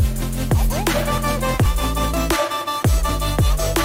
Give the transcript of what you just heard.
(no speech)